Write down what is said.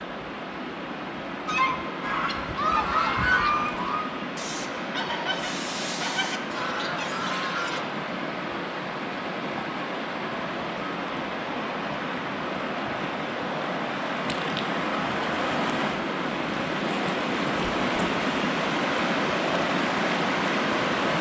(no speech)